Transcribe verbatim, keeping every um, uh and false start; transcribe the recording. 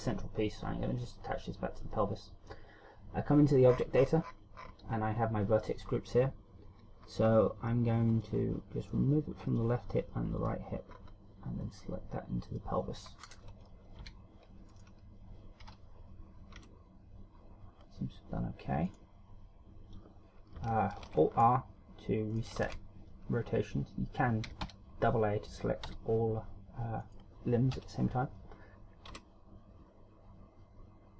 central piece. So I'm going to just attach this back to the pelvis. I come into the object data and I have my vertex groups here. So I'm going to just remove it from the left hip and the right hip and then select that into the pelvis. Seems to have done okay. Uh, Alt R to reset rotations. You can double A to select all uh, limbs at the same time.